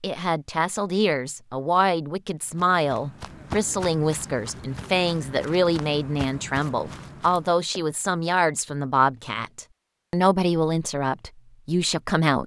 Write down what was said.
It had tasseled ears, a wide, wicked smile, bristling whiskers, and fangs that really made Nan tremble, although she was some yards from the bobcat. "Nobody will interrupt. You shall come out,"